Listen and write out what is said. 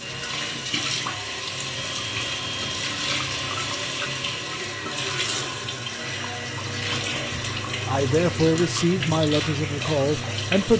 I therefore received my letters of recall and put